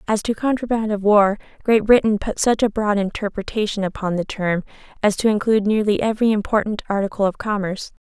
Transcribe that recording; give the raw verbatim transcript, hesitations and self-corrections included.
As to contraband of war, Great Britain put such a broad interpretation upon the term as to include nearly every important article of commerce.